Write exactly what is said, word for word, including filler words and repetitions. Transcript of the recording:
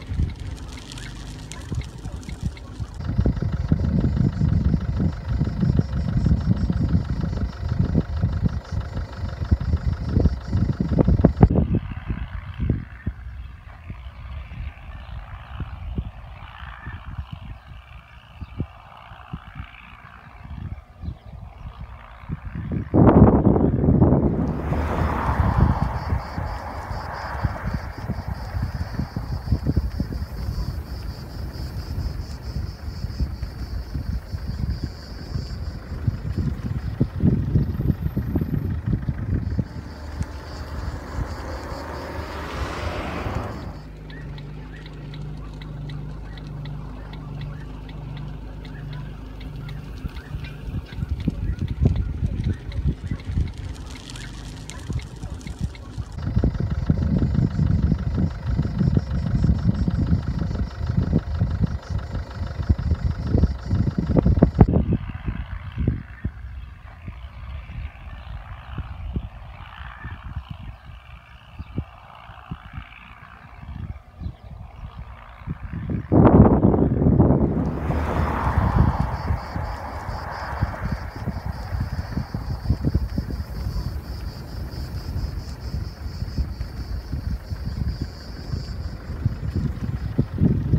(no speech)